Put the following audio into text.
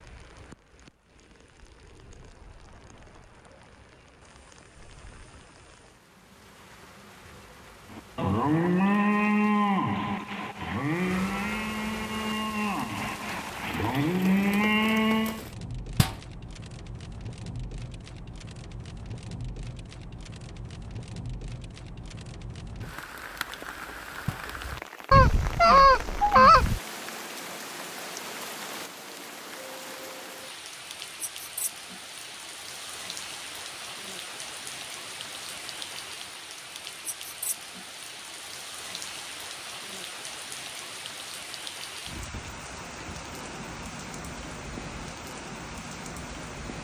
(no speech)